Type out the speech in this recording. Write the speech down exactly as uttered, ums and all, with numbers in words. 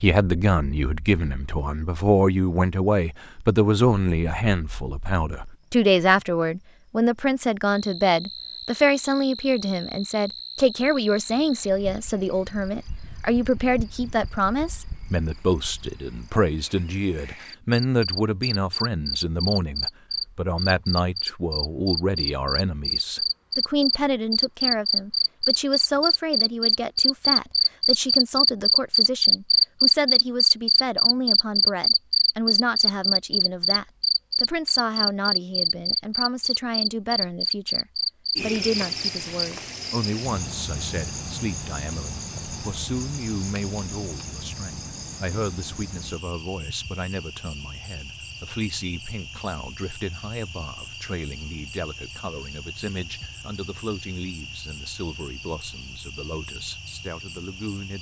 He had the gun you had given him, Tuan, before you went away, but there was only a handful of powder. Two days afterward, when the prince had gone to bed, the fairy suddenly appeared to him and said, "Take care what you are saying, Celia," said the old hermit. "Are you prepared to keep that promise?" Men that boasted and praised and jeered, men that would have been our friends in the morning, but on that night were already our enemies. The queen petted and took care of him, but she was so afraid that he would get too fat that she consulted the court physician, who said that he was to be fed only upon bread, and was not to have much even of that. The prince saw how naughty he had been, and promised to try and do better in the future, but he did not keep his word. Only once I said, "Sleep, Diameron, for soon you may want all your strength." I heard the sweetness of her voice, but I never turned my head. A fleecy pink cloud drifted high above, trailing the delicate coloring of its image under the floating leaves and the silvery blossoms of the lotus. Out of the lagoon it